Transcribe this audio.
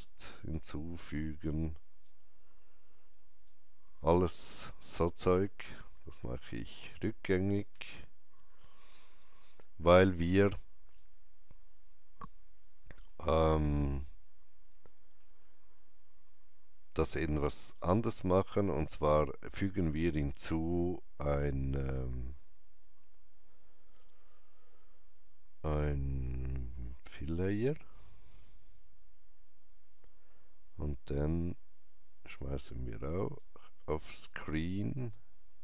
hinzufügen. Alles so Zeug, das mache ich rückgängig, weil wir das etwas anders machen, und zwar fügen wir hinzu ein Fill-Layer und dann schmeißen wir auch auf Screen